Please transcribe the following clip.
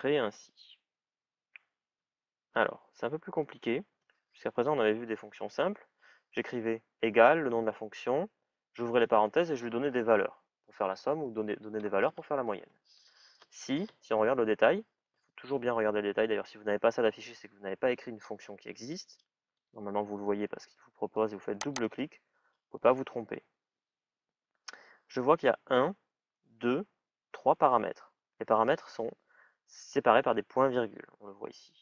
créer ainsi. Alors, c'est un peu plus compliqué. Jusqu'à présent, on avait vu des fonctions simples. J'écrivais égal, le nom de la fonction, j'ouvrais les parenthèses et je lui donnais des valeurs pour faire la somme ou donner des valeurs pour faire la moyenne. Si on regarde le détail, il faut toujours bien regarder le détail. D'ailleurs, si vous n'avez pas ça d'afficher, c'est que vous n'avez pas écrit une fonction qui existe. Normalement, vous le voyez parce qu'il vous propose et vous faites double-clic. Il ne faut pas vous tromper. Je vois qu'il y a 1, 2, 3 paramètres. Les paramètres sont séparés par des points-virgules. On le voit ici.